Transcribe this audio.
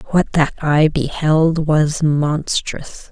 What that eye beheld was monstrous.